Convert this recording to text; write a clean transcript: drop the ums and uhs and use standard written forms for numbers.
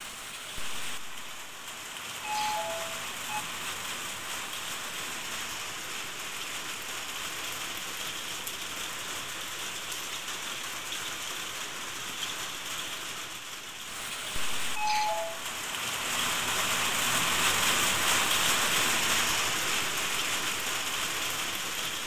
(no speech)